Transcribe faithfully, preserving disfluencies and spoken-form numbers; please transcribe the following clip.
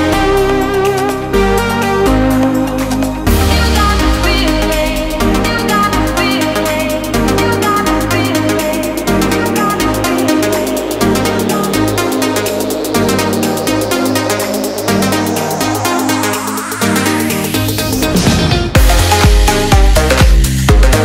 (no speech)